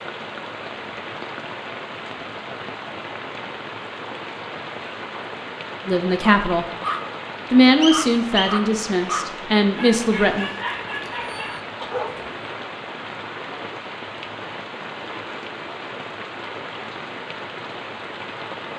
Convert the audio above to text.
Live in the capital. The man was soon fed and dismissed, and Miss Le Breton.